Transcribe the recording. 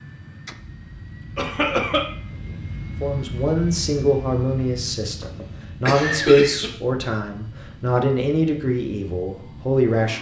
Forms one single harmonious system, not in space or time, not in any degree evil, wholly rational.